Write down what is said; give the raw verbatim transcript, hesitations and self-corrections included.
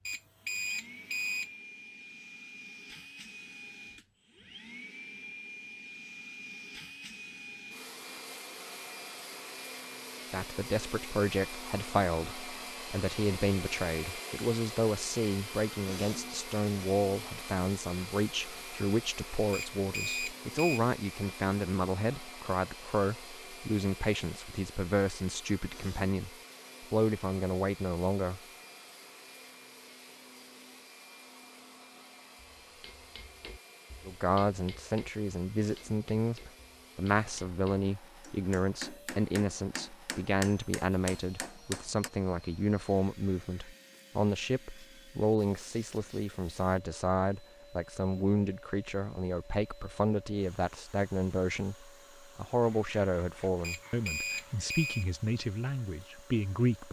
That the desperate project had failed, and that he had been betrayed. It was as though a sea, breaking against the stone wall, had found some breach through which to pour its waters. "It's all right, you confounded muddlehead," cried the crow, losing patience with his perverse and stupid companion. "Blowed if I'm going to wait no longer." Your guards and sentries and visits and things, the mass of villainy, ignorance, and innocence began to be animated with something like a uniform movement. On the ship, rolling ceaselessly from side to side, like some wounded creature on the opaque profundity of that stagnant ocean, a horrible shadow had fallen. In speaking his native language, being Greek